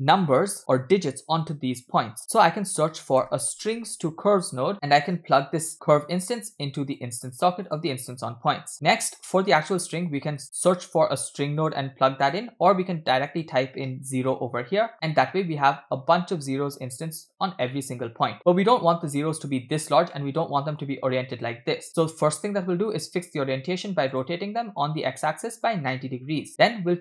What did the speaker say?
numbers or digits onto these points. So I can search for a strings to curves node, and I can plug this curve instance into the instance socket of the instance on points. Next, for the actual string, we can search for a string node and plug that in, or we can directly type in 0 over here, and that way we have a bunch of zeros instance on every single point. But we don't want the zeros to be this large, and we don't want them to be oriented like this. So first thing that we'll do is fix the orientation by rotating them on the x-axis by 90 degrees. Then we'll